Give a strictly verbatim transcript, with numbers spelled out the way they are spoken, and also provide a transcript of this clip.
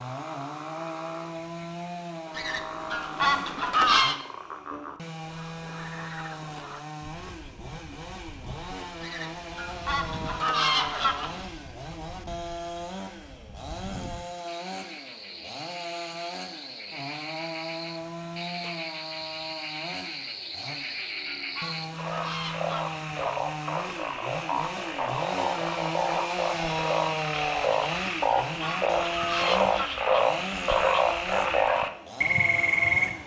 (no speech)